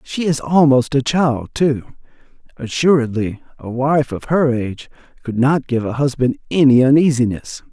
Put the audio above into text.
She is almost a child, too. Assuredly, a wife of her age could not give a husband any uneasiness.